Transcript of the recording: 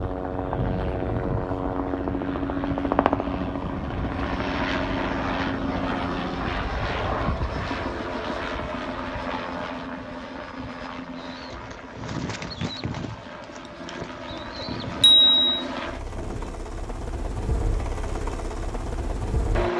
(no speech)